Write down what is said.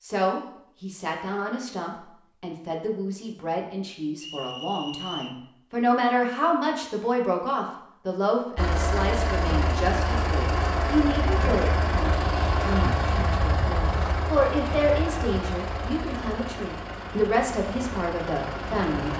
So he sat down on a stump and fed the Woozy bread and cheese for a long time, for no matter how much the boy broke off, the loaf and the slice remained just as good. "You needn't worry," remarked Peter the Crow, "for if there is danger, you can climb a tree." The rest of his part of the family